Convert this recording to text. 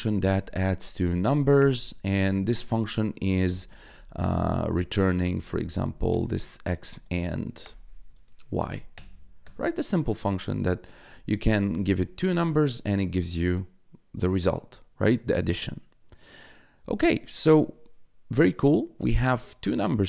that adds two numbers, and this function is returning, for example, this x and y, right? A simple function that you can give it two numbers and it gives you the result, right? The addition. Okay, so very cool. We have two numbers